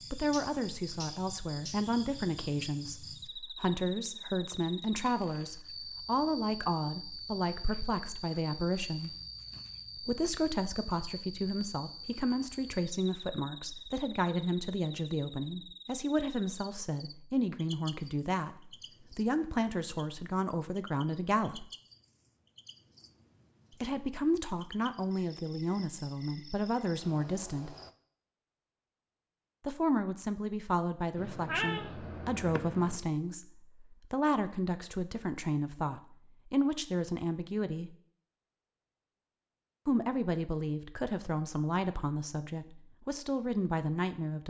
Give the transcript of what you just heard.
but there were others who saw it elsewhere and on different occasions. Hunters, herdsmen, and travelers, all alike awed, alike perplexed by the apparition. With this grotesque apostrophe to himself, he commenced retracing the footmarks that had guided him to the edge of the opening. As he would have himself said, any greenhorn could do that. The young planter's horse had gone over the ground at a gallop. It had become the talk not only of the Leona settlement, but of others more distant. The former would simply be followed by the reflection, a drove of mustangs. The latter conducts to a different train of thought, in which there is an ambiguity, whom everybody believed could have thrown some light upon the subject, was still ridden by the nightmare of